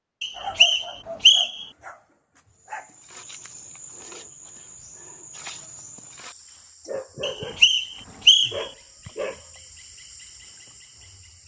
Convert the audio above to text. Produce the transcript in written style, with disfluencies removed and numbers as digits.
(no speech)